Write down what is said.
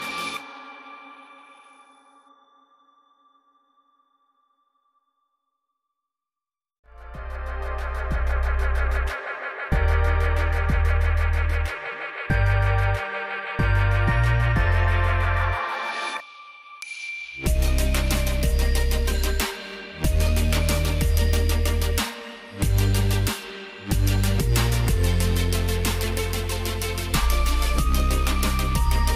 (no speech)